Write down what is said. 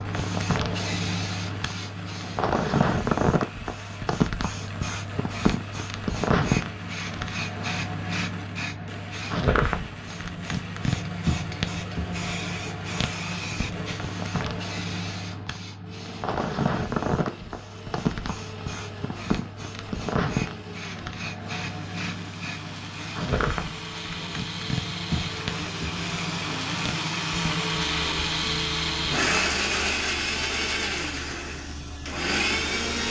(no speech)